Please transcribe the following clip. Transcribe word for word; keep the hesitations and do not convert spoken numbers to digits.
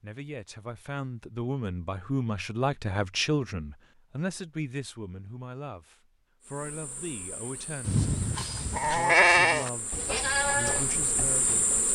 Never yet have I found the woman by whom I should like to have children, unless it be this woman whom I love. For I love thee, O Eternity. Love, whose wishes